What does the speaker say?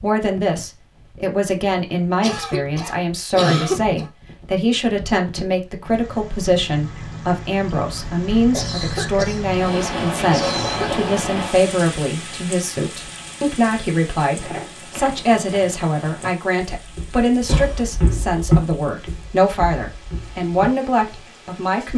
More than this, it was again, in my experience, I am sorry to say, that he should attempt to make the critical position of Ambrose a means of extorting Naomi's consent to listen favorably to his suit. Think not, he replied. Such as it is, however, I grant it, but in the strictest sense of the word, no farther, and one neglect of my